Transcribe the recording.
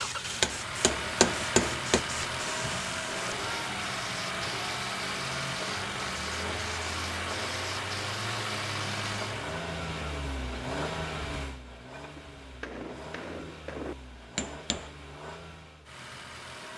(no speech)